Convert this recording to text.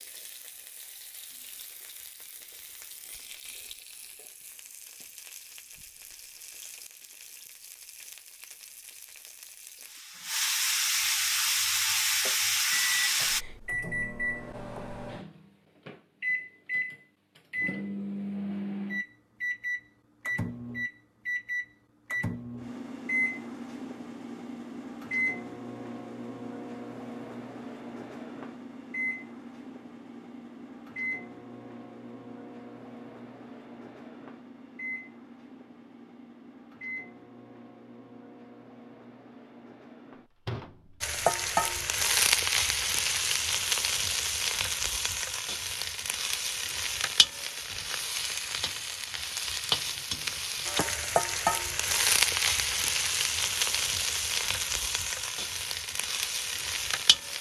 (no speech)